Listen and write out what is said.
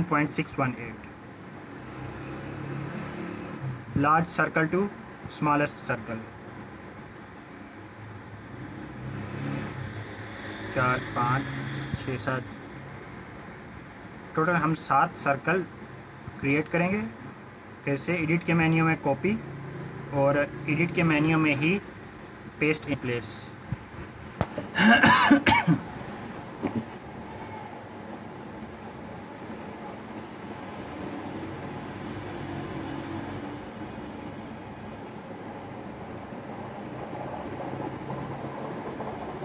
0.618. Large circle to smallest circle 4, 5, 6, 7 total हम 7 circle create करेंगे। फिर से एडिट के मेन्यू में कॉपी और एडिट के मेन्यू में ही पेस्ट इन प्लेस।